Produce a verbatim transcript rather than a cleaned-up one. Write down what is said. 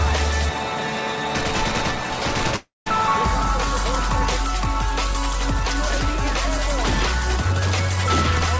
(no speech)